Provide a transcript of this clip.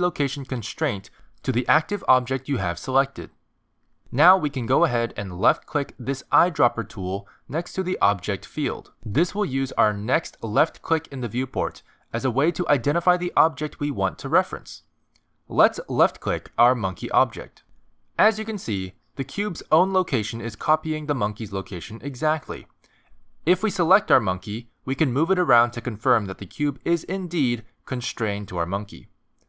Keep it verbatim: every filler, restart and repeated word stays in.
location constraint to the active object you have selected. Now we can go ahead and left-click this eyedropper tool next to the object field. This will use our next left click in the viewport as a way to identify the object we want to reference. Let's left-click our monkey object. As you can see, the cube's own location is copying the monkey's location exactly. If we select our monkey, we can move it around to confirm that the cube is indeed constrained to our monkey.